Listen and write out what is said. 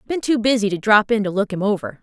Been too busy to drop in to look him over.